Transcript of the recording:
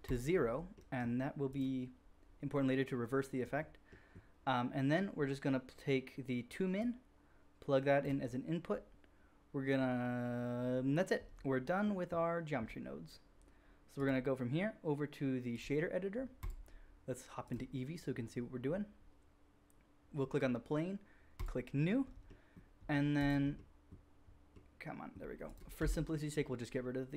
to 0, and that will be important later to reverse the effect. And then we're just going to take the 2min, plug that in as an input. We're going to, that's it. We're done with our geometry nodes. So we're going to go from here over to the shader editor. Let's hop into Eevee so we can see what we're doing. We'll click on the plane, click new, and then, come on, there we go. For simplicity's sake, we'll just get rid of the